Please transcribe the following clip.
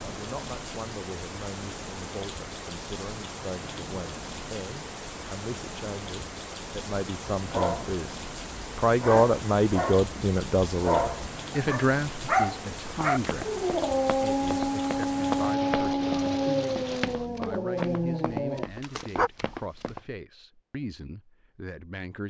We're not much wonder we have no news from the Baltics, considering it's going to win, and, unless it changes, it may be sometime first. Pray God it may be good when it does arrive. If a draft is a time draft, it is accepted by the person who made it by writing his name and date across the face. Reason that bankers